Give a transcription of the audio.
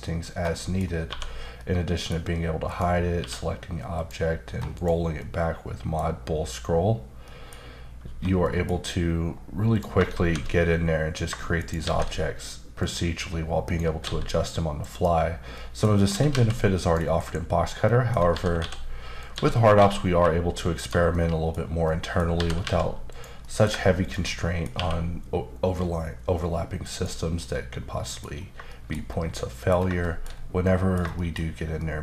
settings as needed, in addition to being able to hide it, selecting the object, and rolling it back with Mod Bowl Scroll. You are able to really quickly get in there and just create these objects procedurally while being able to adjust them on the fly. Some of the same benefit is already offered in Boxcutter. However, with HardOps, we are able to experiment a little bit more internally without such heavy constraint on overlapping systems that could possibly be points of failure whenever we do get in there